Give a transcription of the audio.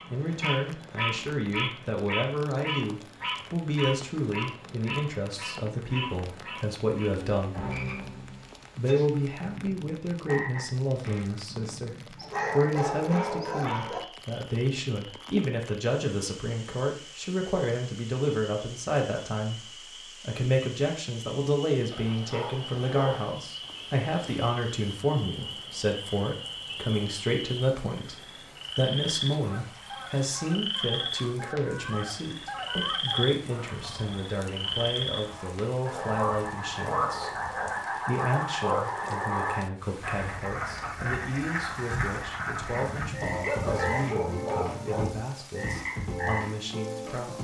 In return, I assure you that whatever I do will be as truly in the interests of the people as what you have done. They will be happy with their greatness and loveliness, sister, for it is heaven's decree that they should, even if the judge of the Supreme Court should require him to be delivered up inside that time. I can make objections that will delay his being taken from the guardhouse. I have the honor to inform you, said Fort, coming straight to the point, that Miss Mona has seen fit to encourage my suit. Great interest in the darting play of the little fly-like machines, the action of the mechanical catapults, and the ease with which the 12-inch ball was usually caught in the baskets on the machine's prow.